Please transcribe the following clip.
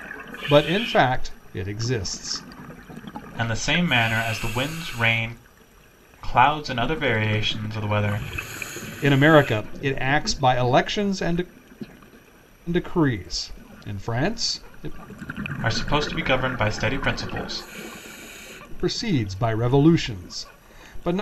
But in fact, it exists. In the same manner as the winds, rain, clouds, and other variations of the weather. In America, it acts by elections and decrees. In France, it are supposed to be governed by steady principles. Proceeds by revolutions.